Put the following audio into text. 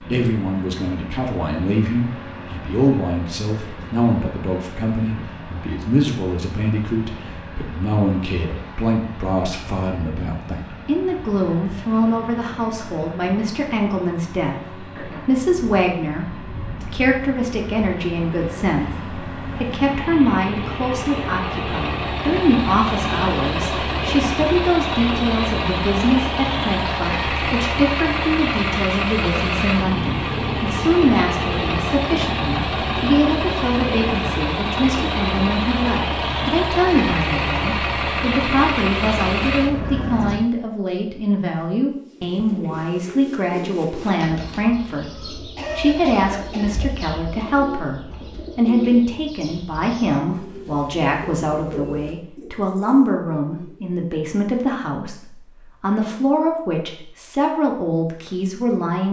Everyone was going to cut away and leave him. He'd be all by himself, with no one but the dog for company. He'd be as miserable as a bandicoot, but no one cared a blank brass farden about that. In the gloom thrown over the household by Mr. Engelman's death, Mrs. Wagner, with characteristic energy and good sense, had kept her mind closely occupied. During the office hours, she studied those details of the business at Frankfort which differed from the details of the business in London, and soon mastered these sufficiently to be able to fill the vacancy which Mr. Engelman had left. "Did I tell you, Marmaduke, that the property has a little declined of late in value?" The same wisely gradual plan of Frankfort. She had asked Mr. Keller to help her, and had been taken by him, while Jack was out of the way, to a lumber room in the basement of the house, on the floor of which several old keys were lying